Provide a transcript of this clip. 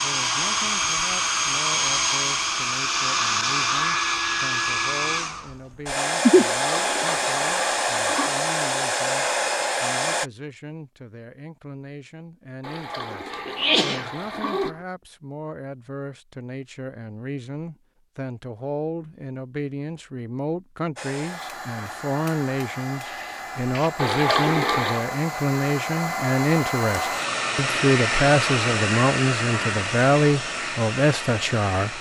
There is nothing perhaps more adverse to nature and reason than to hold in obedience to right people and nature in opposition to their inclination and interest. There is nothing perhaps more adverse to nature and reason than to hold in obedience remote countries and foreign nations in opposition to their inclination and interest. Through the passes of the mountains into the valley of Estachar,